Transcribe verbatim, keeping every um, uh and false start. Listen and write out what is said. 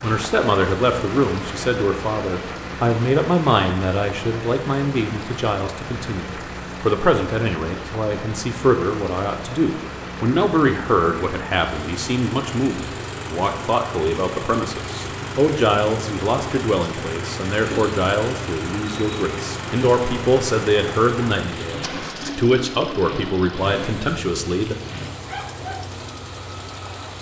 When her stepmother had left the room, she said to her father, "I have made up my mind that I should like my engagement to Giles to continue, for the present at any rate, till I can see further what I ought to do." When Melbury heard what had happened, he seemed much moved, and walked thoughtfully about the premises. "Oh, Giles, you've lost your dwelling place, and therefore, Giles, you'll lose your grace." Indoor people said they had heard the nightingale, to which outdoor people replied contemptuously that